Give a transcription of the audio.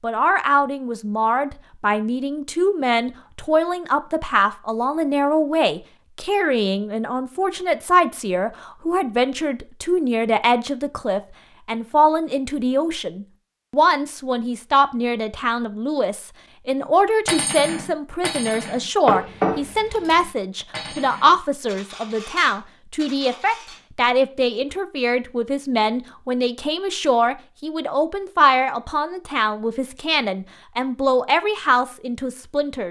but our outing was marred by meeting two men toiling up the path along the narrow way, carrying an unfortunate sightseer who had ventured too near the edge of the cliff and fallen into the ocean. Once, when he stopped near the town of Lewis, in order to send some prisoners ashore, he sent a message to the officers of the town to the effect that if they interfered with his men when they came ashore, he would open fire upon the town with his cannon and blow every house into splinters.